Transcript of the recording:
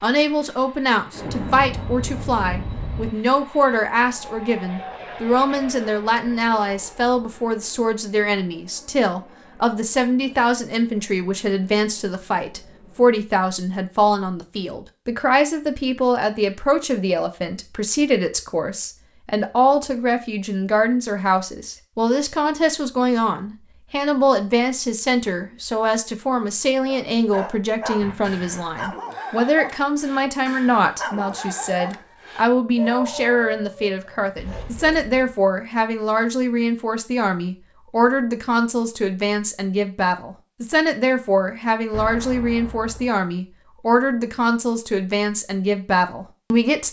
Unable to open out, to fight, or to fly, with no quarter asked or given, the Romans and their Latin allies fell before the swords of their enemies, till, of the 70,000 infantry which had advanced to the fight, 40,000 had fallen on the field. The cries of the people at the approach of the elephant preceded its course, and all took refuge in gardens or houses. While this contest was going on, Hannibal advanced his center so as to form a salient angle projecting in front of his line. "Whether it comes in my time or not," Malchus said, "I will be no sharer in the fate of Carthage." The Senate, therefore, having largely reinforced the army, ordered the consuls to advance and give battle. When we get to